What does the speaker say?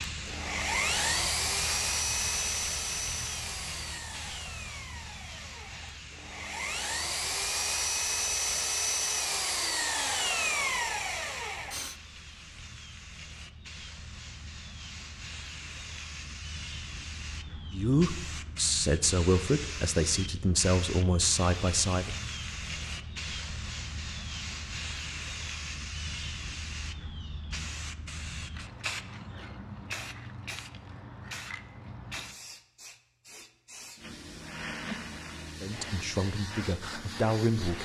"You?" said Sir Wilfrid, as they seated themselves almost side by side. Bent and shrunken figure of Dalrymple